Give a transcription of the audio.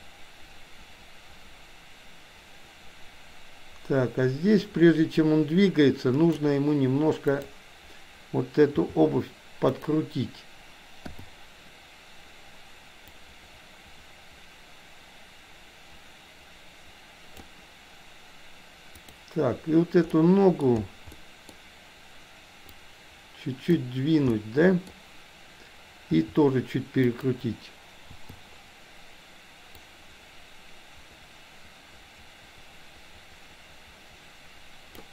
Так, а здесь, прежде чем он двигается, нужно ему немножко вот эту обувь подкрутить. Так, и вот эту ногу чуть-чуть двинуть, да? И тоже чуть перекрутить.